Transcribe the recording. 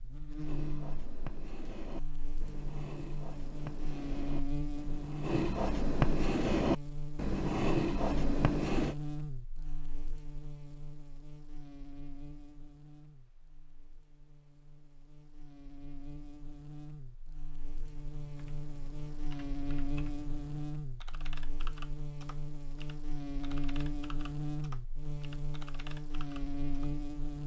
(no speech)